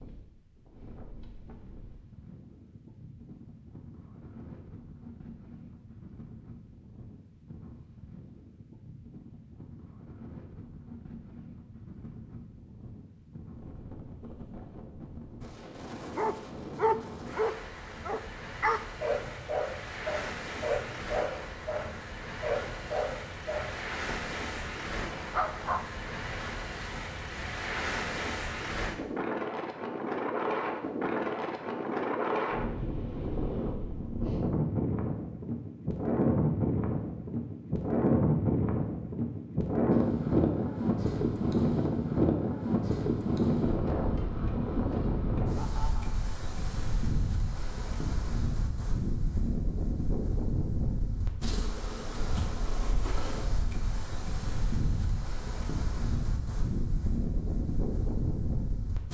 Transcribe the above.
(no speech)